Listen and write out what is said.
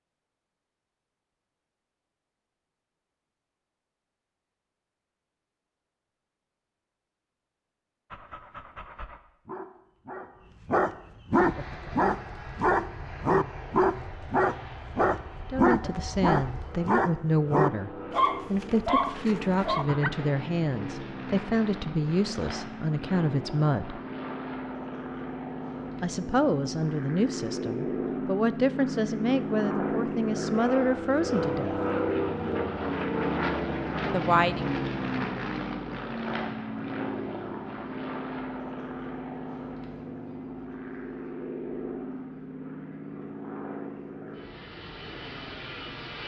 Down into the sand, they met with no water, and if they took a few drops of it into their hands, they found it to be useless on account of its mud. I suppose under the new system, but what difference does it make whether the poor thing is smothered or frozen to death? The whiting.